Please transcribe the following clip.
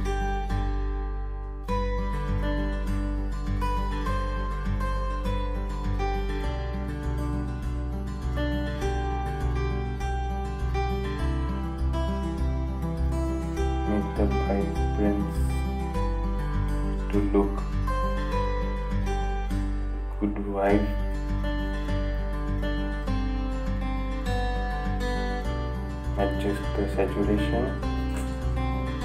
Make the bright prints to look good vibe. Adjust the saturation.